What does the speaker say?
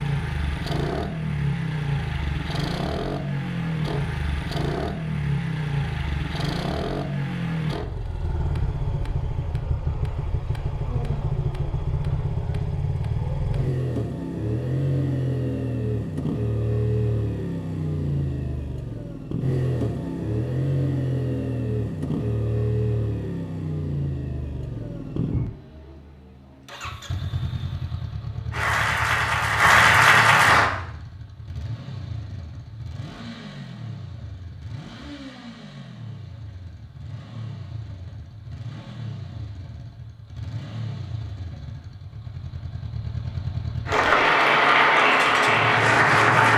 (no speech)